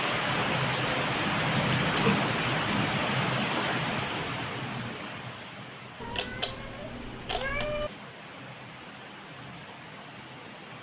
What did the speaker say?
(no speech)